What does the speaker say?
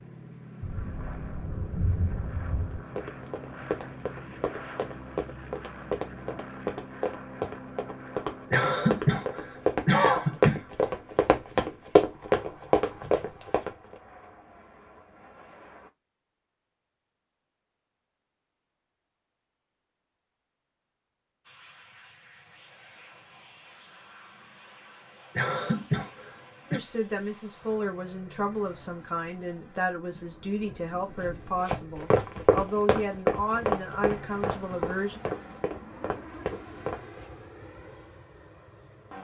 Said that Mrs. Fuller was in trouble of some kind, and that it was his duty to help her if possible, although he had an odd and unaccountable aversion